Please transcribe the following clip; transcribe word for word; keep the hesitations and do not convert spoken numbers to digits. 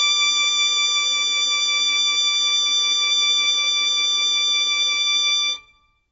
(no speech)